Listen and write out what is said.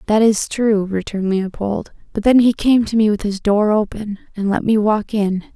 "That is true," returned Leopold. "But then he came to me with his door open, and let me walk in.